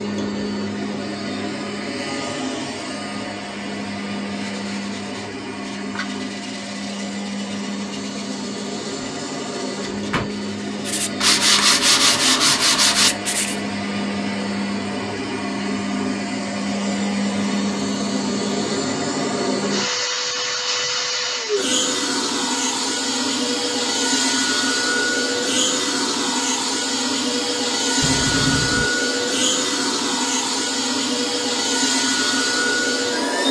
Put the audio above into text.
(no speech)